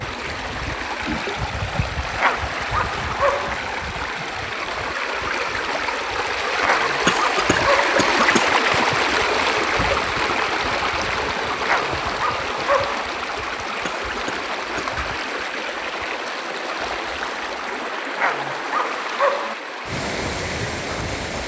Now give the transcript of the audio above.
(no speech)